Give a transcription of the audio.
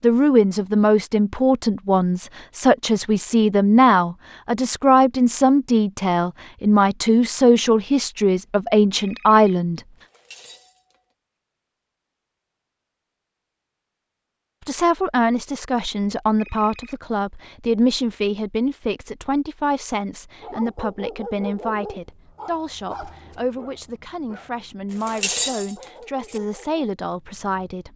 The ruins of the most important ones, such as we see them now, are described in some detail in my 2 social histories of ancient Ireland. After several earnest discussions on the part of the club, the admission fee had been fixed at 25 cents and the public had been invited. Doll shop, over which the cunning freshman Myra Stone, dressed as a sailor doll, presided.